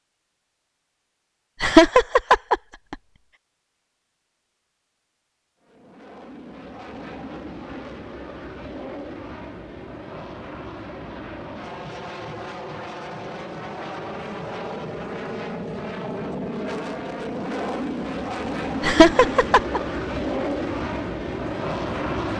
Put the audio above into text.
(no speech)